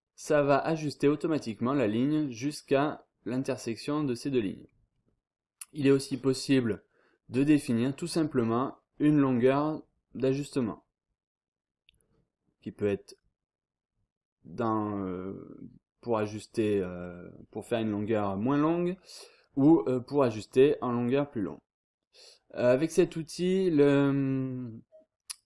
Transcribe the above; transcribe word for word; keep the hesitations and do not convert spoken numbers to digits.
ça va ajuster automatiquement la ligne jusqu'à l'intersection de ces deux lignes. Il est aussi possible de définir tout simplement une longueur d'ajustement qui peut être dans, euh, pour ajuster, euh, pour faire une longueur moins longue ou euh, pour ajuster en longueur plus longue. Euh, avec cet outil, le,